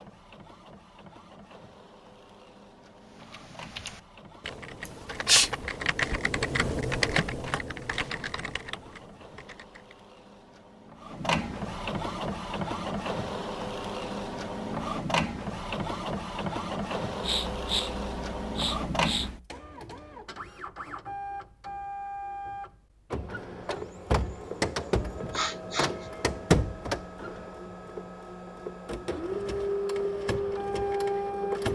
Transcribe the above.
(no speech)